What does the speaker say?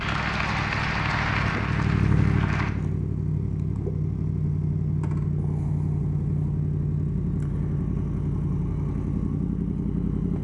(no speech)